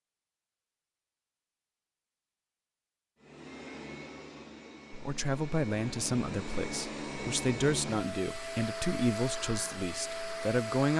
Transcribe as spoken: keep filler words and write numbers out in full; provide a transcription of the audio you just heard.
or travel by land to some other place, which they durst not do, and of two evils chose the least, that of going